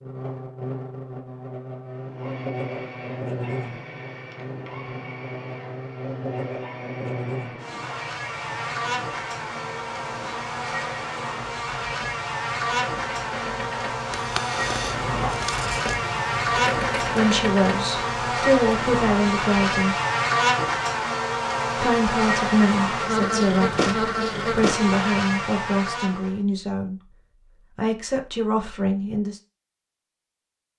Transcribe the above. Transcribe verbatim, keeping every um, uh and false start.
When she rose, still walking there in the garden, kind-hearted men, said Sir Ralph, pressing the hand of Glastonbury in his own, I accept your offering in the